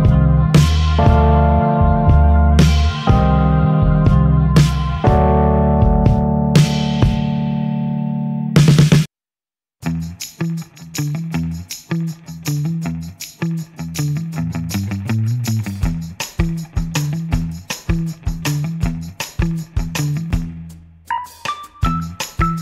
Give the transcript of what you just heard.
(no speech)